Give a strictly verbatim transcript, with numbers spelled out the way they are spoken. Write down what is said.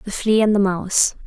The Flea and the Mouse.